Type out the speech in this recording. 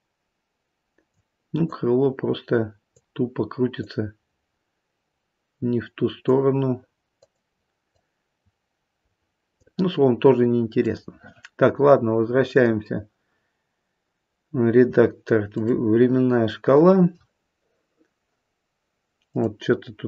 Ну, крыло просто тупо крутится не в ту сторону. Ну, словом, тоже неинтересно. Так, ладно, возвращаемся. Редактор, временная шкала. Вот что-то тут